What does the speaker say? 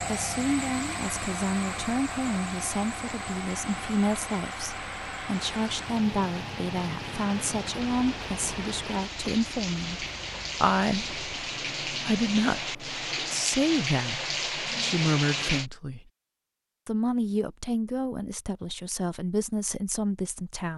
As soon then as Kazan returned home, he sent for the Belus and female slaves, and charged them directly they had found Secheron as he described to inform him. I did not say that, she murmured faintly. The money you obtain, go and establish yourself in business in some distant town.